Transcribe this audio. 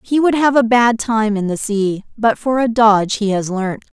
He would have a bad time in the sea, but for a dodge he has learnt.